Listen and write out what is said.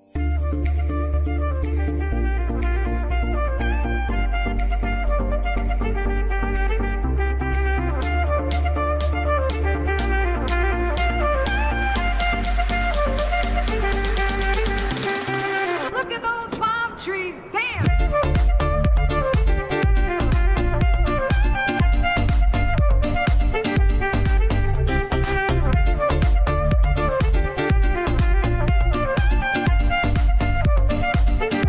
(no speech)